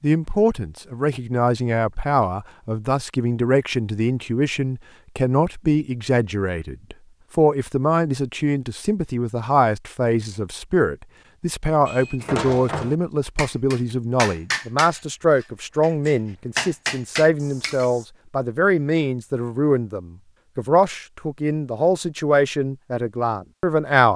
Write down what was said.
The importance of recognizing our power of thus giving direction to the intuition cannot be exaggerated. For if the mind is attuned to sympathy with the highest phases of spirit, this power opens the doors to limitless possibilities of knowledge. The master stroke of strong men consists in saving themselves by the very means that have ruined them. Gavroche took in the whole situation at a glance. For an hour,